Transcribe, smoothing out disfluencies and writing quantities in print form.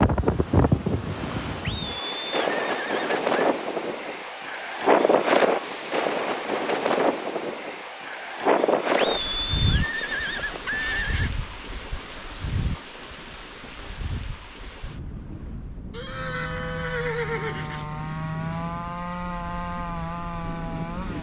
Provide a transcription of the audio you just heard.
(no speech)